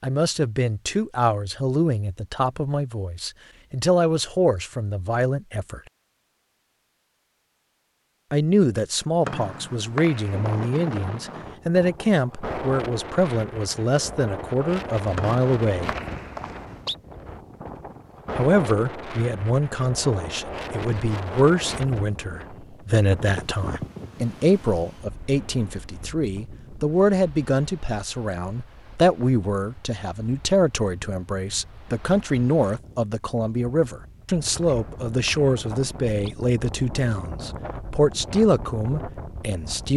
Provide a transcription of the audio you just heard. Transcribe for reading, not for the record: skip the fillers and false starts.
I must have been 2 hours hallooing at the top of my voice until I was hoarse from the violent effort. I knew that smallpox was raging among the Indians and that a camp where it was prevalent was less than a quarter of a mile away. However, we had one consolation. It would be worse in winter than at that time. In April of 1853, the word had begun to pass around that we were to have a new territory to embrace, the country north of the Columbia River. On the slope of the shores of this bay lay the two towns, Port Steilacoom and